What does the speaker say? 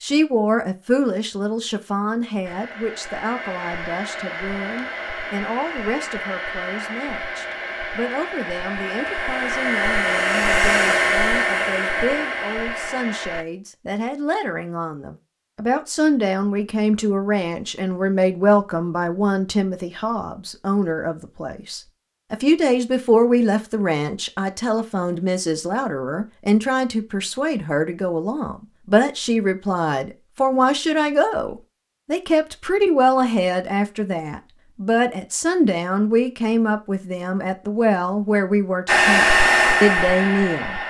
She wore a foolish little chiffon hat, which the alkali dust had ruined, and all the rest of her clothes matched. But over them, the enterprising young man had raised one of those big old sunshades that had lettering on them. About sundown, we came to a ranch and were made welcome by one Timothy Hobbs, owner of the place. A few days before we left the ranch, I telephoned Mrs. Louderer and tried to persuade her to go along. But she replied, "For why should I go?" They kept pretty well ahead after that, but at sundown we came up with them at the well where we were to have a midday meal.